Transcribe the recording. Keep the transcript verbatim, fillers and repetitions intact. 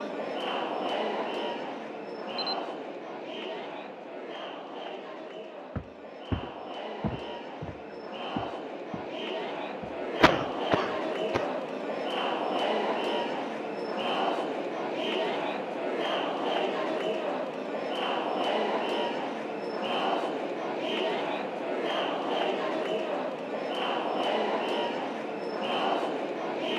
(no speech)